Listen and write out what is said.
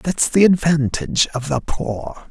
That's the advantage of the poor.